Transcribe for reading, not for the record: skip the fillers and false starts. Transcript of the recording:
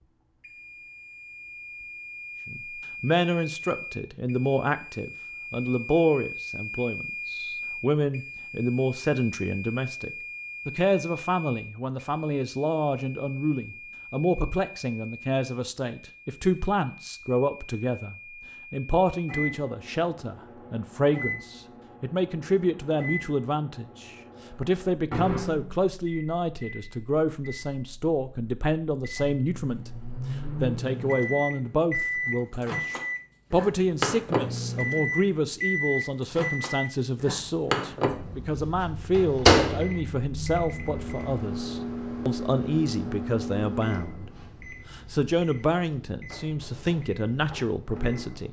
Men are instructed in the more active and laborious employments, women in the more sedentary and domestic. The cares of a family, when the family is large and unruly, are more perplexing than the cares of a state. If two plants grow up together, imparting to each other shelter and fragrance, it may contribute to their mutual advantage. But if they become so closely united as to grow from the same stalk and depend on the same nutriment, then take away one and both will perish. Poverty and sickness are more grievous evils under circumstances of this sort, because a man feels not only for himself but for others. Uneasy because they are bound. Sir Jonah Barrington seems to think it a natural propensity